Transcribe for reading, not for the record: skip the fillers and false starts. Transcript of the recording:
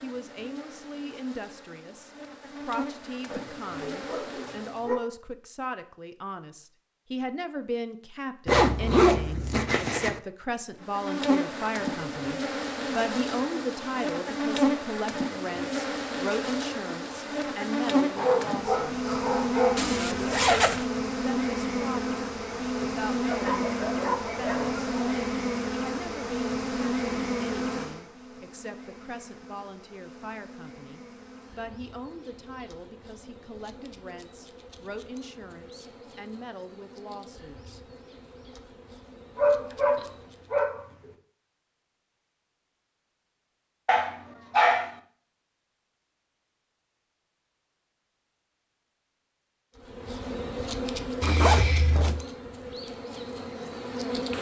He was aimlessly industrious, crotchety but kind, and almost quixotically honest. He had never been captain of anything except the Crescent Volunteer Fire Company, but he owned the title because he collected rents, wrote insurance, and meddled with lawsuits. Most certainly that was probably without knowing the facts. He had never been captain of anything except the Crescent Volunteer Fire Company, but he owned the title because he collected rents, wrote insurance, and meddled with lawsuits.